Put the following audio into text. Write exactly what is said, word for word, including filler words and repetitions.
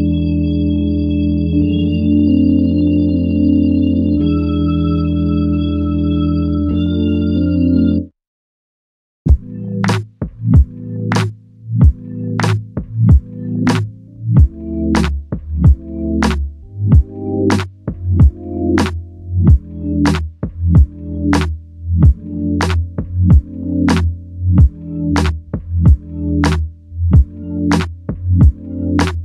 (no speech)